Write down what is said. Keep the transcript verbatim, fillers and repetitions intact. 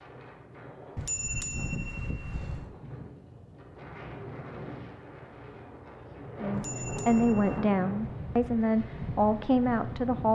And they went down, and then all came out to the hall.